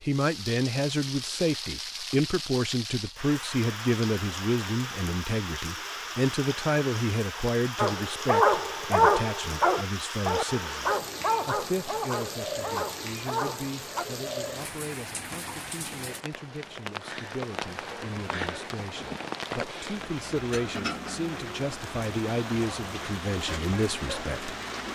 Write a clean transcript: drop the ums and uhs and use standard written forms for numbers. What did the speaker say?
He might then hazard with safety, in proportion to the proofs he had given of his wisdom and integrity, and to the title he had acquired to the respect and attachment of his fellow citizens. A fifth ill effect of the exclusion would be that it would operate as a constitutional interdiction of stability in the administration. But two considerations seem to justify the ideas of the convention in this respect.